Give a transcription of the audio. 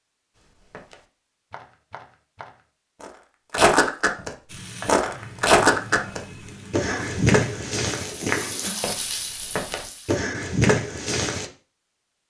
(no speech)